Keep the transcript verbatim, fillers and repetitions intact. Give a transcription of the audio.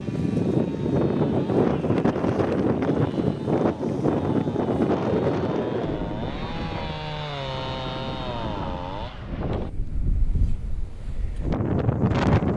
(no speech)